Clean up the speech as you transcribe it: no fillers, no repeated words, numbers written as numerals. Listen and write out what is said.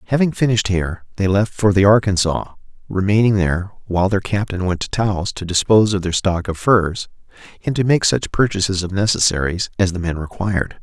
Having finished here, they left for the Arkansas, remaining there while their captain went to Taos to dispose of their stock of furs and to make such purchases of necessaries as the men required.